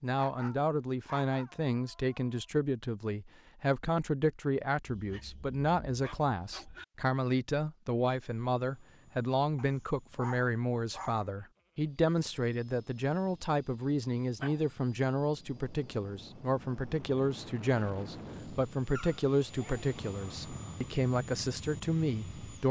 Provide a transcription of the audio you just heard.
Now, undoubtedly finite things, taken distributively, have contradictory attributes, but not as a class. Carmelita, the wife and mother, had long been cook for Mary Moore's father. He demonstrated that the general type of reasoning is neither from generals to particulars, nor from particulars to generals, but from particulars to particulars. He came like a sister to me,